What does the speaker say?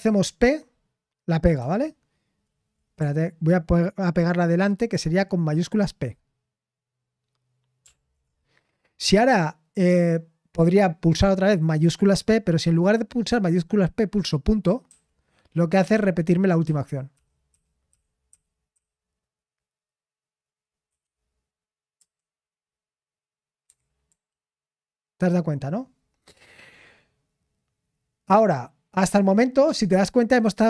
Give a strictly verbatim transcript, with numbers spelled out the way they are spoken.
hacemos P, la pega, ¿vale? Espérate, voy a, a pegarla adelante, que sería con mayúsculas P. Si ahora eh, podría pulsar otra vez mayúsculas P, pero si en lugar de pulsar mayúsculas P pulso punto, lo que hace es repetirme la última acción. ¿Te has dado cuenta, no? Ahora, hasta el momento, si te das cuenta, hemos estado